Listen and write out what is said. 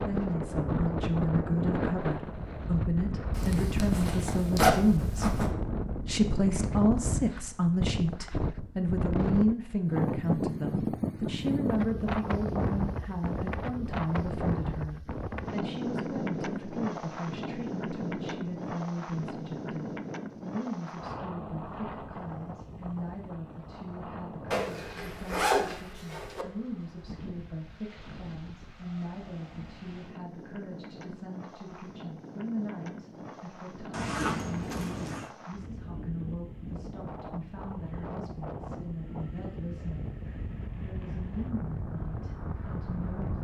Finding someone, Joanna go to the cupboard, open it, and return with the silver spoons. She placed all 6 on the sheet, and with a lean finger counted them. But she remembered that the old woman had at one time befriended her, and she was ready to forgive the harsh treatment to which she had finally been subjected. Rooms obscured by thick clouds, and neither of the two had the courage to defend the kitchen. Rooms obscured by thick clouds, and neither of the two had the courage to descend to the kitchen. In the night, at the top of Mrs. Hockin awoke with a start and found that her husband was sitting up in bed listening. There was a moon in the night, and no